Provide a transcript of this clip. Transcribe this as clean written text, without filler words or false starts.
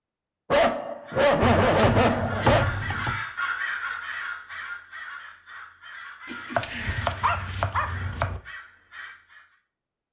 (no speech)